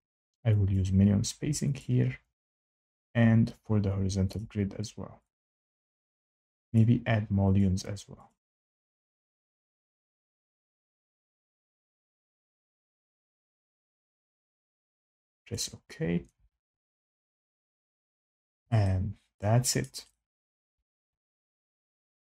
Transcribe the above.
I will use minimum spacing here, and for the horizontal grid as well. Maybe add mullions as well. Press OK. And that's it.